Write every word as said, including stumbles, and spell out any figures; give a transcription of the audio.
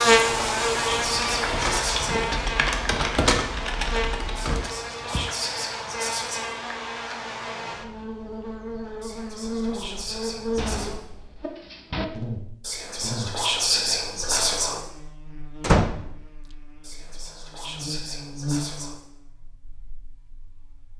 (no speech)